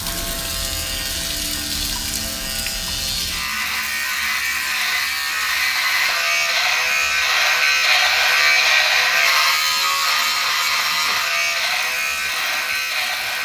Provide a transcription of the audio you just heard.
(no speech)